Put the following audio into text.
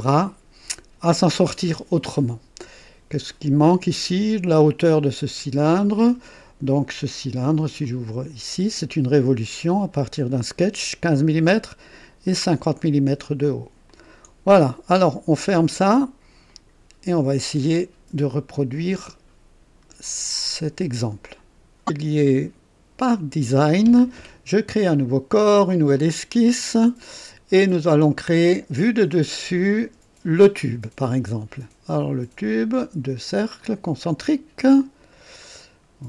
à s'en sortir autrement. Qu'est-ce qui manque ici? La hauteur de ce cylindre. Donc ce cylindre, si j'ouvre ici, c'est une révolution à partir d'un sketch 15 mm et 50 mm de haut. Voilà, alors on ferme ça et on va essayer de reproduire cet exemple. Lié par design, je crée un nouveau corps, une nouvelle esquisse et nous allons créer, vue de dessus, le tube par exemple. Alors le tube, 2 cercles concentriques.